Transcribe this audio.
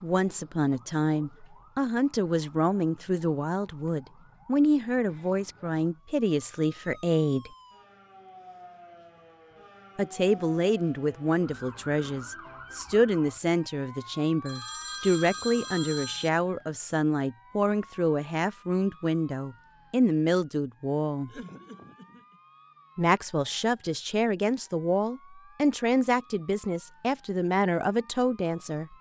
Once upon a time, a hunter was roaming through the wild wood when he heard a voice crying piteously for aid. A table laden with wonderful treasures stood in the center of the chamber, directly under a shower of sunlight pouring through a half-ruined window in the mildewed wall. Maxwell shoved his chair against the wall and transacted business after the manner of a toe dancer.